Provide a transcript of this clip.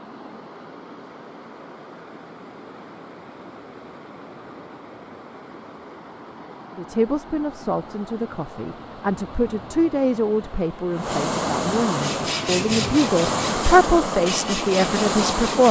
Add a tablespoon of salt into the coffee and to put a 2-day-old paper in place that morning, holding the bugle, Purple faced with the effort of his performance.